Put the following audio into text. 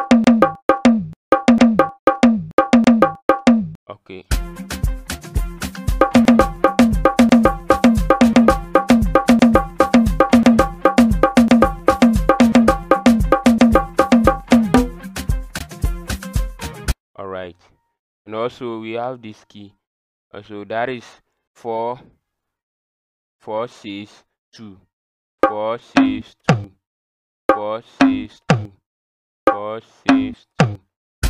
Oke. Alright, and also we have this key. So that is 4 4 6 2 4 6 2 4 6 2 4 6 2